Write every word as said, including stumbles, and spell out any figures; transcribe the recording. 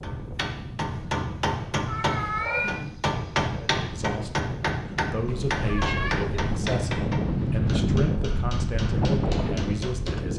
Exhausted, those of Asia were inaccessible, and the strength of Constantinople had resisted his